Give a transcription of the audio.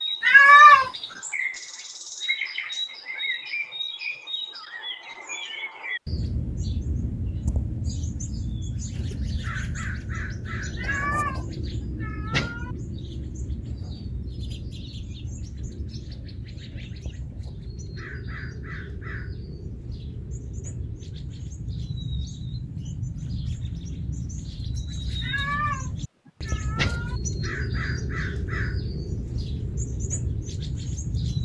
(no speech)